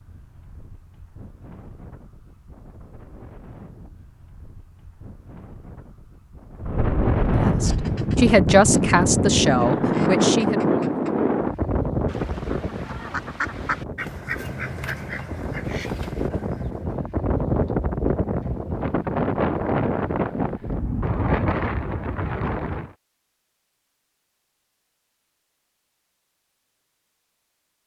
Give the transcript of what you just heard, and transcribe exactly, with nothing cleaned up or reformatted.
She had just cast the show, which she had won.